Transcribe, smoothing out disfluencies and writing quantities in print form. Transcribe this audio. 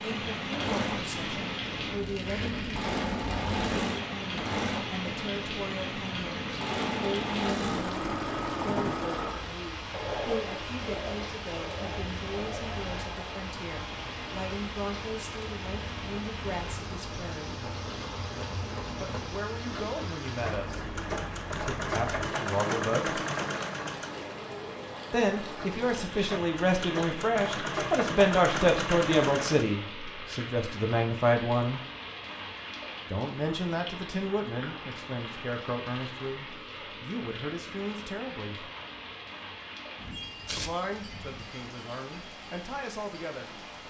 In the pre-war section, were the 11 Kentucky, Louisiana, and the territorial primaries. Old men mourned, very old indeed, who a few decades ago had been boys and girls of the frontier, riding broncos through the white, windy grass of this prairie. Where were you going when you met us? To capture some larger bugs? Then, if you are sufficiently rested and refreshed, let us bend our steps toward the Emerald City, suggested the Magnified One. Don't mention that to the Tin Woodman, exclaimed the Scarecrow earnestly. You would hurt his feelings terribly. Fine, said the King's army, and tie us all together.